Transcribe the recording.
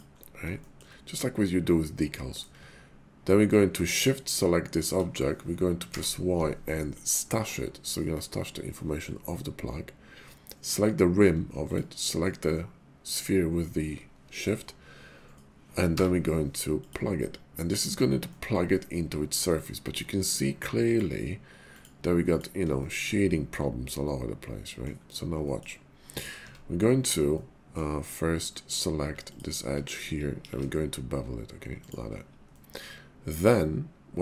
right? Just like you do with decals. Then we're going to shift select this object. We're going to press Y and stash it. So we're going to stash the information of the plug. Select the rim of it. Select the sphere with the shift. And then we're going to plug it. And this is going to plug it into its surface. But you can see clearly that we got, you know, shading problems all over the place, right? So now watch. We're going to first select this edge here. And we're going to bevel it, okay? Like that. Then